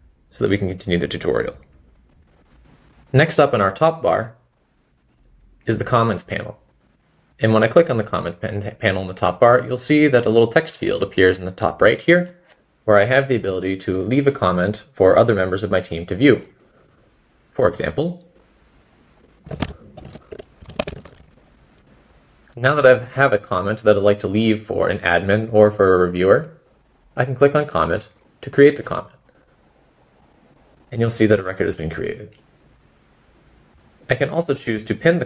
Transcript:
so that we can continue the tutorial. Next up in our top bar is the comments panel. And when I click on the comment panel in the top bar, you'll see that a little text field appears in the top right here, where I have the ability to leave a comment for other members of my team to view. For example, now that I have a comment that I'd like to leave for an admin or for a reviewer, I can click on comment to create the comment. And you'll see that a record has been created. I can also choose to pin the